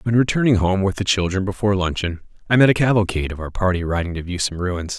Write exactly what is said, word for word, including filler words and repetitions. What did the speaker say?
When returning home with the children before luncheon, I met a cavalcade of our party riding to view some ruins.